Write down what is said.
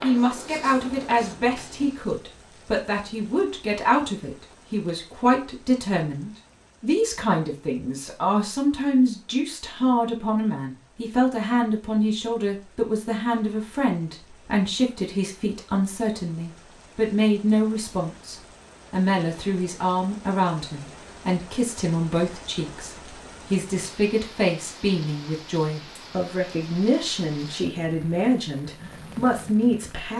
He must get out of it as best he could, but that he would get out of it, he was quite determined. These kind of things are sometimes deuced hard upon a man. He felt a hand upon his shoulder that was the hand of a friend, and shifted his feet uncertainly, but made no response. Amela threw his arm around him, and kissed him on both cheeks, his disfigured face beaming with joy. Of recognition she had imagined must needs pass